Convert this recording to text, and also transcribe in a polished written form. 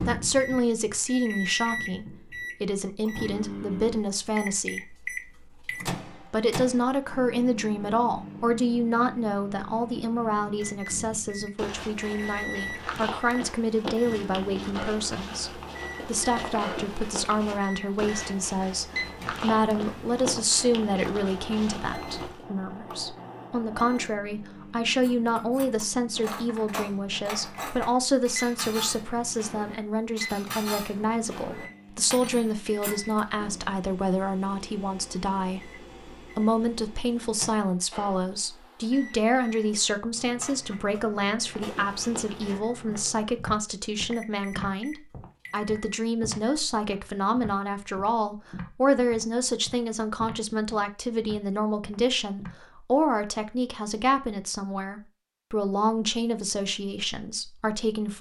That certainly is exceedingly shocking. It is an impudent, libidinous fantasy. But it does not occur in the dream at all. Or do you not know that all the immoralities and excesses of which we dream nightly are crimes committed daily by waking persons? The staff doctor puts his arm around her waist and says, "Madam, let us assume that it really came to that," murmurs. "On the contrary, I show you not only the censored evil dream wishes, but also the censor which suppresses them and renders them unrecognizable. The soldier in the field is not asked either whether or not he wants to die." A moment of painful silence follows. Do you dare under these circumstances to break a lance for the absence of evil from the psychic constitution of mankind? Either the dream is no psychic phenomenon after all, or there is no such thing as unconscious mental activity in the normal condition, or our technique has a gap in it somewhere. Through a long chain of associations, are taken